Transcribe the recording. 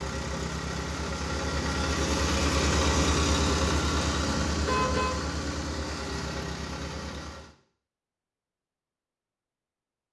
(no speech)